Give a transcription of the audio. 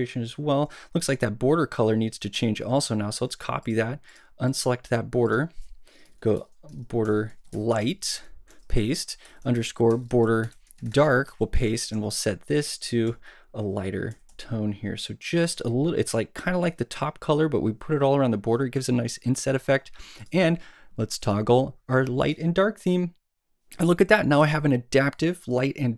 as well. Looks like that border color needs to change also now. So let's copy that, unselect that border, go border light, paste, underscore border dark, we'll paste, and we'll set this to a lighter tone here. So just a little, it's like kind of like the top color, but we put it all around the border. It gives a nice inset effect. And let's toggle our light and dark theme. And look at that, now I have an adaptive light and